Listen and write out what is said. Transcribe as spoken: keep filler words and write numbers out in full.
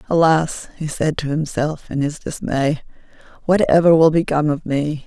"Alas," he said to himself in his dismay, "whatever will become of me?